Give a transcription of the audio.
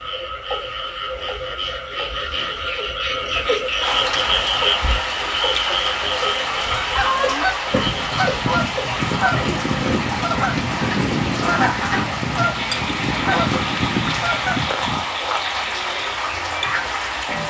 (no speech)